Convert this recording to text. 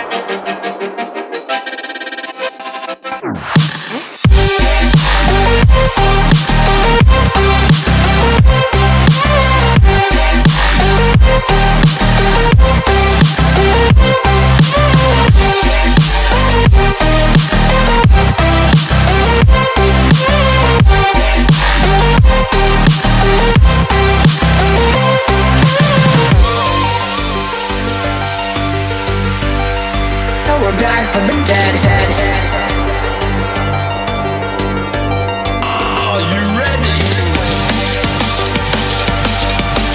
We're back from the dead. Are you ready?